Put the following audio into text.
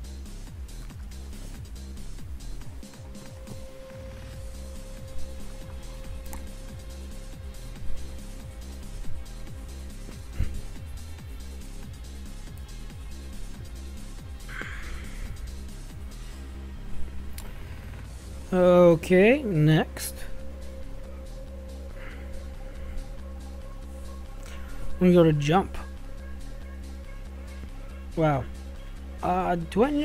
Okay, next we go to jump. Wow. Do I